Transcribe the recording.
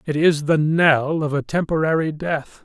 It is the knell of a temporary death.